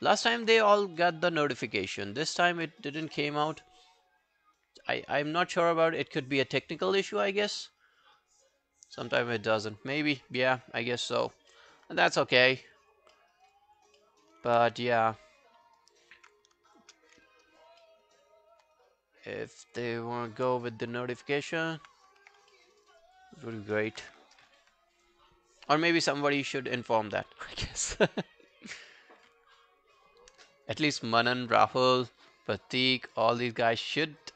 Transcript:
Last time they all got the notification. This time it didn't came out. I'm not sure about it. It could be a technical issue, I guess. Sometimes it doesn't. Maybe. Yeah, I guess so. And that's okay. But yeah. If they want to go with the notification, it would be great. Or maybe somebody should inform that, I guess. At least Manan, Rahul, Prateek, all these guys should